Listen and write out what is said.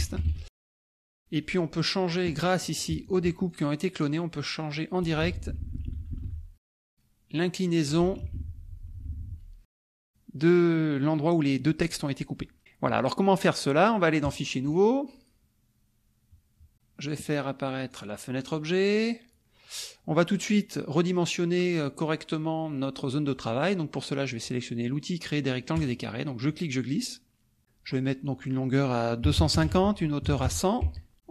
Et puis on peut changer, grâce ici aux découpes qui ont été clonées, on peut changer en direct l'inclinaison de l'endroit où les deux textes ont été coupés. Voilà, alors comment faire cela? On va aller dans Fichier nouveau. Je vais faire apparaître la fenêtre objet. On va tout de suite redimensionner correctement notre zone de travail. Donc pour cela, je vais sélectionner l'outil créer des rectangles et des carrés. Donc je clique, je glisse. Je vais mettre donc une longueur à 250, une hauteur à 100.